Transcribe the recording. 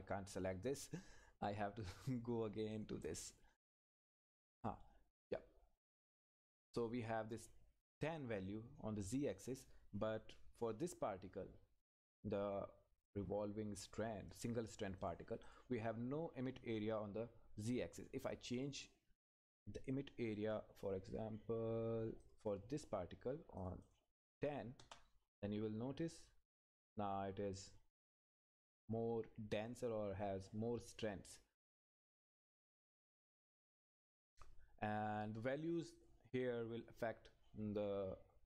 can't select this. I have to go again to this. Yeah. So we have this tan value on the z-axis, but for this particle, the revolving strand, single strand particle, we have no emit area on the z-axis. If I change the emit area, for example, for this particle on tan, then you will notice now it is more denser or has more strands, and the values here will affect the